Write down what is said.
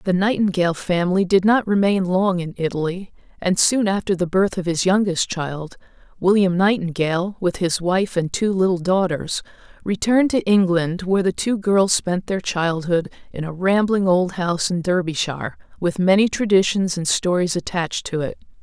The Nightingale family did not remain long in Italy, and soon after the birth of his youngest child, William Nightingale, with his wife and 2 little daughters, returned to England, where the 2 girls spent their childhood in a rambling old house in Derbyshire, with many traditions and stories attached to it.